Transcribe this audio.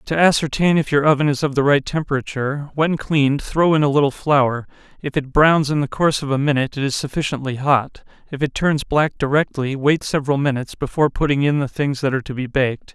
To ascertain if your oven is of the right temperature, when cleaned, throw in a little flour. If it browns in the course of a minute, it is sufficiently hot. If it turns black directly, wait several minutes before putting in the things that are to be baked.